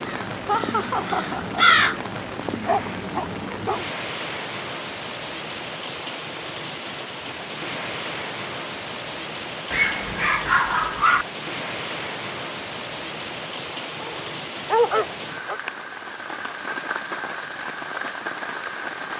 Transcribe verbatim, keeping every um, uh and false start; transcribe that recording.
(no speech)